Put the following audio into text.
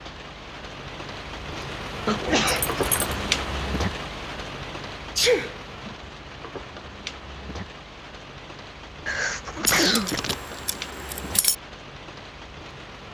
(no speech)